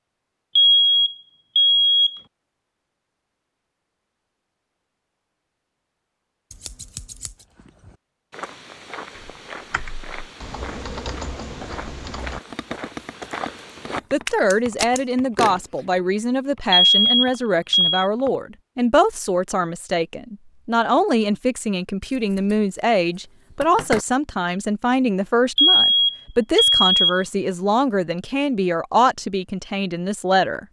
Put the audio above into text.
The third is added in the Gospel by reason of the passion and resurrection of our Lord, and both sorts are mistaken, not only in fixing and computing the moon's age, but also sometimes in finding the first month. But this controversy is longer than can be or ought to be contained in this letter.